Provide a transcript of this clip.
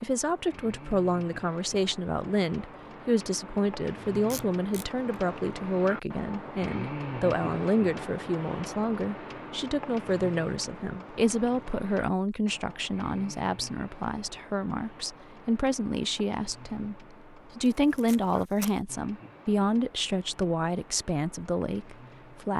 If his object were to prolong the conversation about Lind, he was disappointed, for the old woman had turned abruptly to her work again, and, though Alan lingered for a few moments longer, she took no further notice of him. Isabel put her own construction on his absent replies to her remarks, and presently she asked him, "Did you think Lind Oliver handsome?" Beyond it stretched the wide expanse of the lake, flat